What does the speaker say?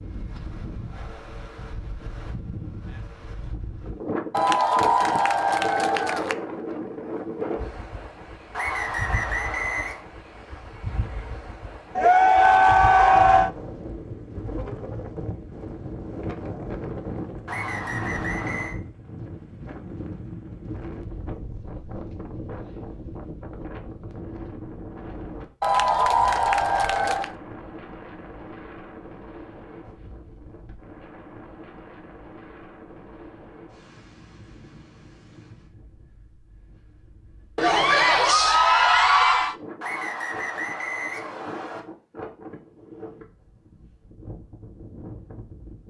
(no speech)